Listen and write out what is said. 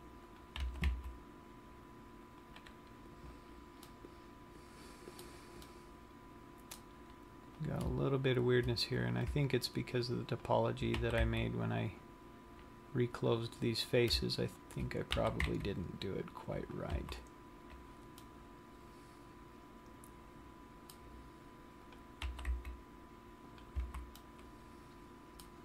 Got a little bit of weirdness here, and I think it's because of the topology that I made when I reclosed these faces. I think I probably didn't do it quite right.